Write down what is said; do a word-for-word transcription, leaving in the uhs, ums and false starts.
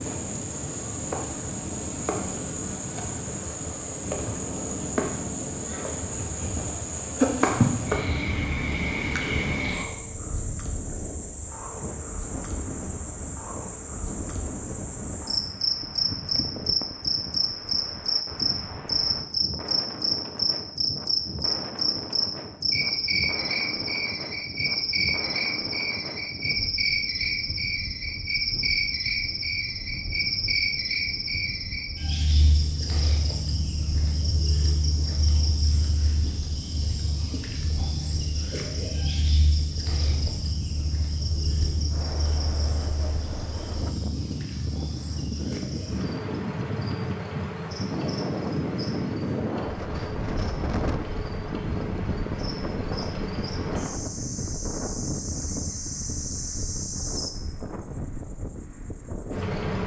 (no speech)